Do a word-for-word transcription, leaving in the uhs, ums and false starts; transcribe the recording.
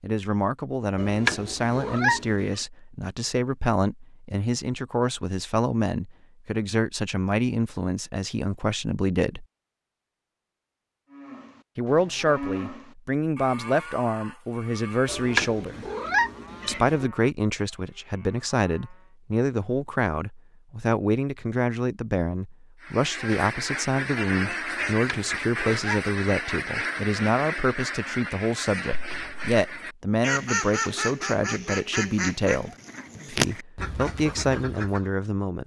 It is remarkable that a man so silent and mysterious, not to say repellent, in his intercourse with his fellow men, could exert such a mighty influence as he unquestionably did. He whirled sharply, bringing Bob's left arm over his adversary's shoulder. In spite of the great interest which had been excited, nearly the whole crowd, without waiting to congratulate the Baron, rushed to the opposite side of the room in order to secure places at the roulette table. It is not our purpose to treat the whole subject, yet the manner of the break was so tragic that it should be detailed. He felt the excitement and wonder of the moment.